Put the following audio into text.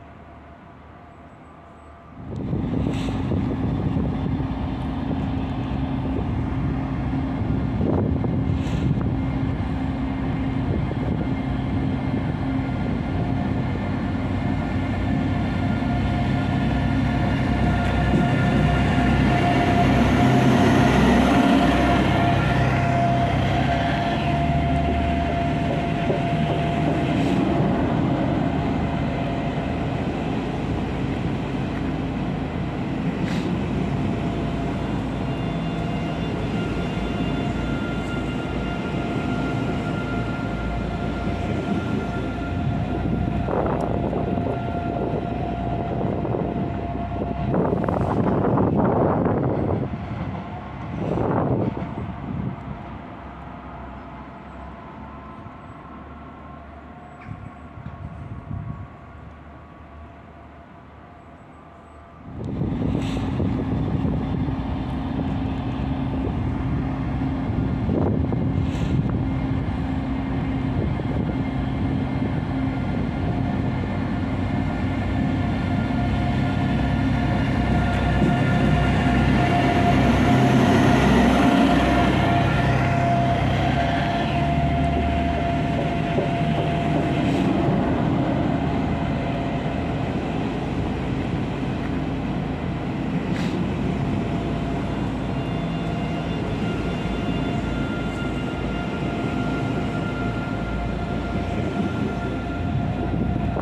(no speech)